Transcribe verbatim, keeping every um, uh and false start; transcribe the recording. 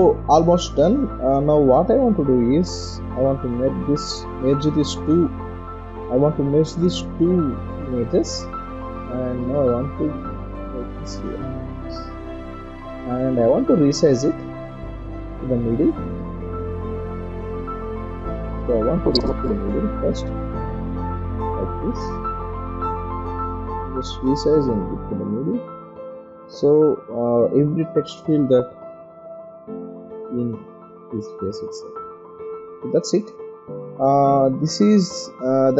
So almost done. Uh, now what I want to do is I want to make this merge these two. I want to merge these two images, and now I want to make this here, and I want to resize it to the middle. So I want to go to the middle first, like this. Just resizing it to the middle. So uh, every text field that in this space itself. So that's it. Uh, this is uh, the